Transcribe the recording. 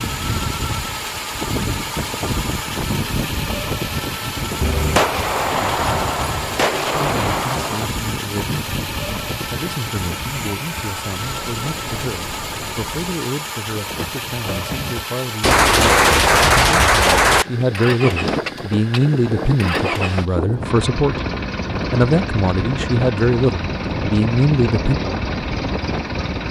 This information will link to assignment for the next patrol. For further urge for her effective family centered quality, he had very little, being mainly dependent upon her brother for support. And of that commodity she had very little, being mainly dependent